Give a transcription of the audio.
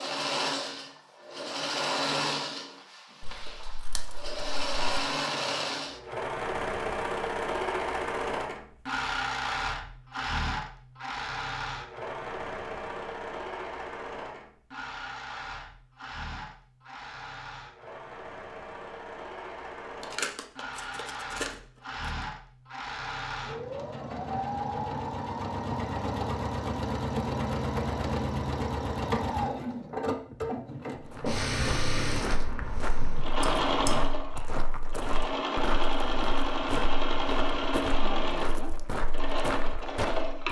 (no speech)